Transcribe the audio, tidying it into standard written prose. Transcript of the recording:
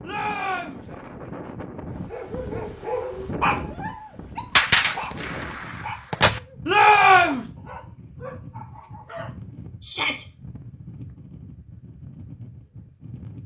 Load! Load! Shit!